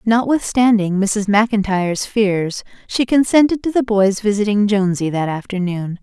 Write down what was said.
Notwithstanding Mrs. McIntyre's fears, she consented to the boys visiting Jonesy that afternoon.